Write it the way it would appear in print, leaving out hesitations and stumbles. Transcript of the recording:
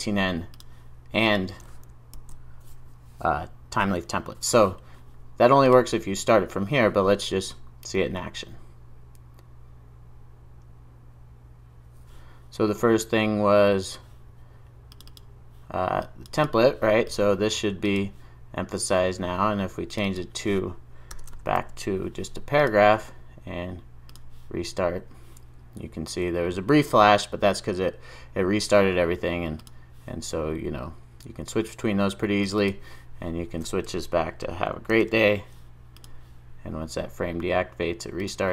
19n and time length template. So that only works if you start it from here, but let's just see it in action. So the first thing was the template, right? So this should be emphasized now, and if we change it to back to just a paragraph and restart, you can see there was a brief flash, but that's because it restarted everything, and so you know you can switch between those pretty easily, and you can switch this back to have a great day, and once that frame deactivates, it restarts.